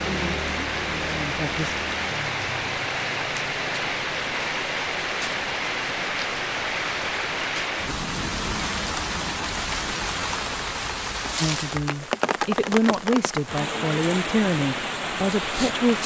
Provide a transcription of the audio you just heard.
If it were not wasted by folly and tyranny, by the perpetual